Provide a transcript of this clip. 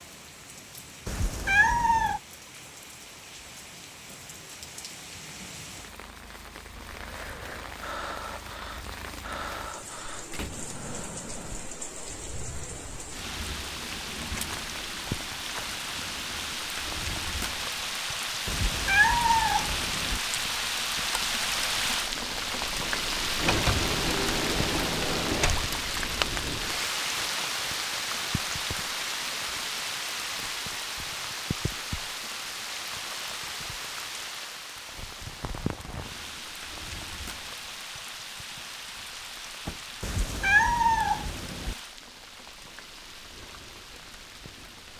(no speech)